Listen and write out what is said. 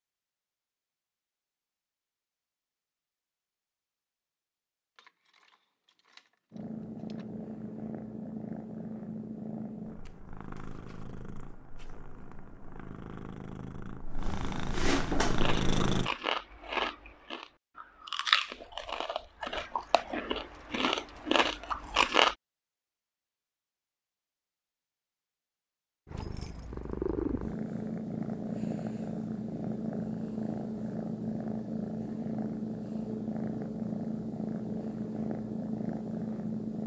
(no speech)